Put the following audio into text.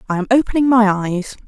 I am opening my eyes